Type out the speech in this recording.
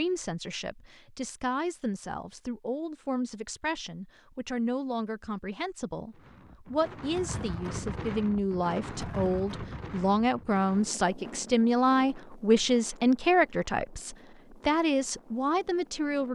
extreme censorship disguise themselves through old forms of expression which are no longer comprehensible, what is the use of giving new life to old, long outgrown psychic stimuli, wishes, and character types? That is, why the material